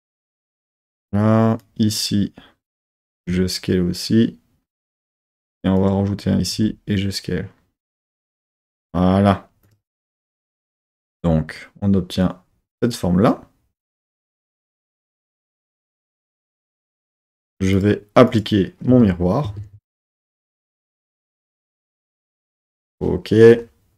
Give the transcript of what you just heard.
Là, ici, je scale aussi. Et on va rajouter un ici et je scale. Voilà. Donc, on obtient cette forme-là. Je vais appliquer mon miroir. OK.